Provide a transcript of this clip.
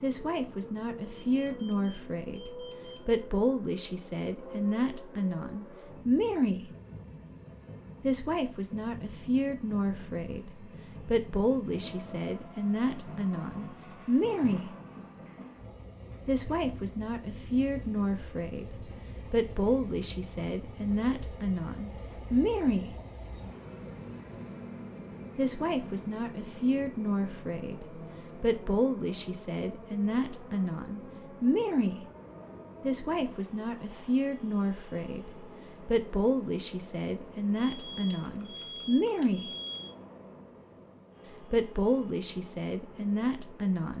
His wife was not afeared nor afraid, But boldly she said, and that anon, "Marry!" His wife was not afeared nor afraid, But boldly she said, and that anon, "Marry!" His wife was not afeared nor afraid, But boldly she said, and that anon, "Marry!" His wife was not afeared nor afraid, But boldly she said, and that anon, "Marry!" His wife was not afeared nor afraid, But boldly she said, and that anon, "Marry!" But boldly she said, and that anon.